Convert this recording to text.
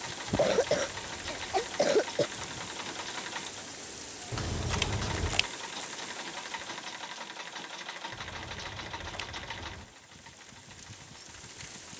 (no speech)